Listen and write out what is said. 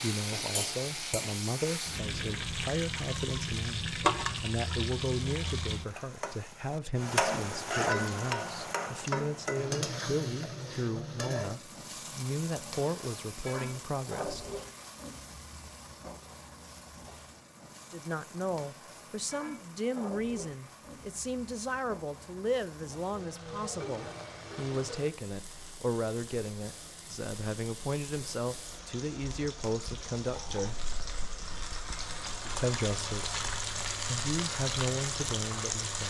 You know also that my mother has entire confidence in him, and that it will go near to break her heart to have him dismissed for anyone else. A few minutes later, Billy, through Nora, knew that Fort was reporting progress. Did not know. For some dim reason, it seemed desirable to live as long as possible. He was taking it, or rather getting it, Zeb having appointed himself to the easier post of conductor. Said Justice, and you have no one to blame but yourself.